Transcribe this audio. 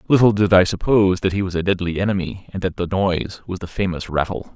Little did I suppose that he was a deadly enemy, and that the noise was the famous rattle.